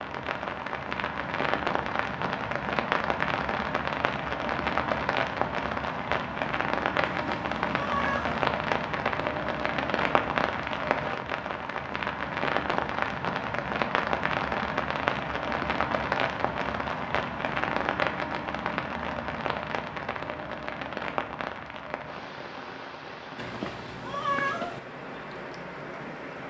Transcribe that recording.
(no speech)